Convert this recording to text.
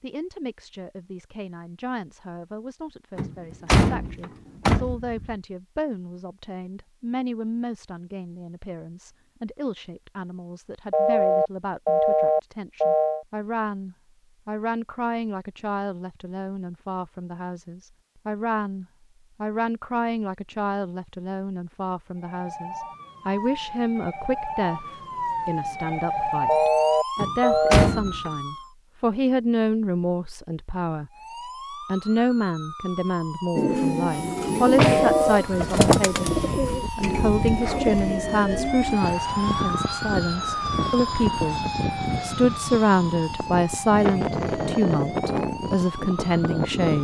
The intermixture of these canine giants, however, was not at first very satisfactory, as although plenty of bone was obtained, many were most ungainly in appearance, and ill-shaped animals that had very little about them to attract attention. I ran crying like a child left alone and far from the houses. I ran crying like a child left alone and far from the houses. I wish him a quick death in a stand-up fight, a death in sunshine, for he had known remorse and power, and no man can demand more from life. Hollis sat sideways on the table, and holding his chin in his hand scrutinized an intense silence. Full of people stood surrounded by a silent tumult as of contending shades.